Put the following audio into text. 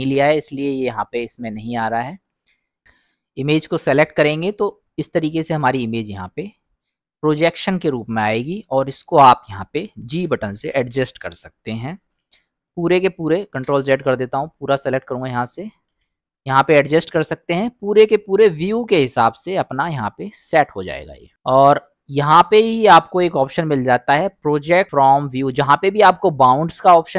लिया है इसलिए ये यहाँ पे इसमें नहीं आ रहा है। इमेज को सेलेक्ट करेंगे तो इस तरीके से हमारी इमेज यहाँ पे प्रोजेक्शन के रूप में आएगी और इसको आप यहाँ पे G बटन से एडजस्ट कर सकते हैं। पूरे के पूरे Ctrl Z कर देता हूँ, पूरा सेलेक्ट करूँगा यहाँ से, यहाँ पे एडजस्ट कर सकते हैं। पूरे के पूरे व्यू के हिसाब से अपना यहाँ पे सेट हो जाएगा ये। और यहाँ पे ही आपको एक ऑप्शन मिल जाता है प्रोजेक्ट फ्रॉम व्यू, जहाँ पे भी आपको बाउंड्स का ऑप्शन